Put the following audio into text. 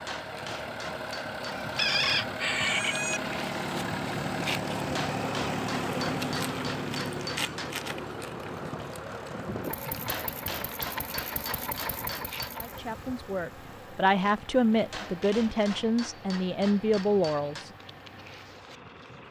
Chaplain's work, but I have to admit the good intentions and the enviable laurels.